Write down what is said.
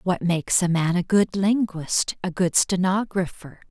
What makes a man a good linguist, a good stenographer?